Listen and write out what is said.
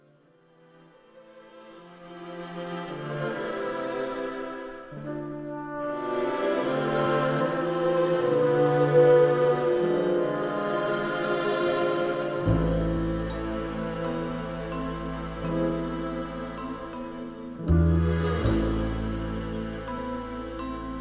(no speech)